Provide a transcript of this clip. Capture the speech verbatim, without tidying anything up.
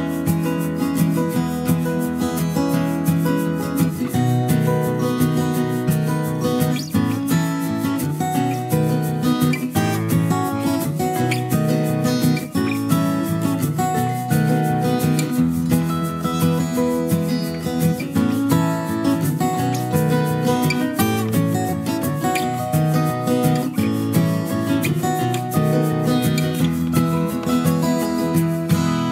(no speech)